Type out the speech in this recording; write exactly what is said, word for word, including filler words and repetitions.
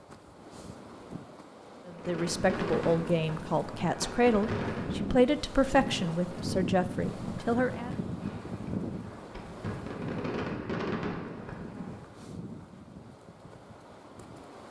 The respectable old game called Cat's Cradle, she played it to perfection with Sir Geoffrey, till her ad